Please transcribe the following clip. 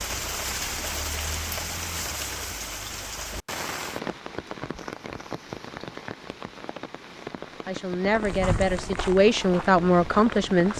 I shall never get a better situation without more accomplishments.